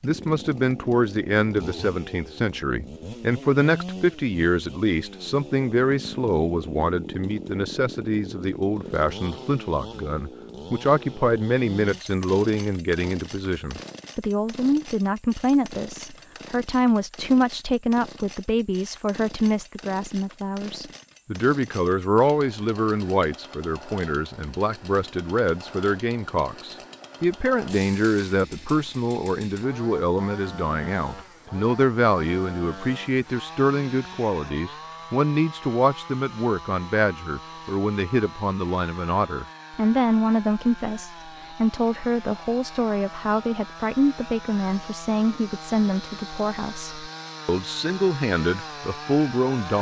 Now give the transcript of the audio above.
This must have been towards the end of the 17th century, and for the next 50 years at least something very slow was wanted to meet the necessities of the old-fashioned flintlock gun, which occupied many minutes in loading and getting into position. But the old woman did not complain at this. Her time was too much taken up with the babies for her to miss the grass and the flowers. The Derby colors were always liver and whites for their pointers and black-breasted reds for their gamecocks. The apparent danger is that the personal or individual element is dying out. To know their value and to appreciate their sterling good qualities, one needs to watch them at work on badger or when they hit upon the line of an otter. And then one of them confessed and told her the whole story of how they had frightened the baker man for saying he would send them to the poorhouse. Single-handed, the full-grown dog